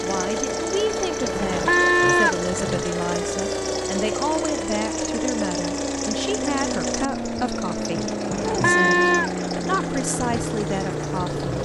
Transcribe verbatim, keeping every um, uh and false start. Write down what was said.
Why didn't we think of that? said Elizabeth Eliza, and they all went back to their mother, and she had her cup of coffee. Pleasant, but not precisely that of coffee.